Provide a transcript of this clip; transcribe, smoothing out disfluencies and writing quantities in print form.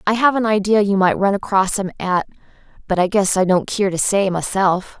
I have an idea you might run across him at, but I guess I don't care to say myself.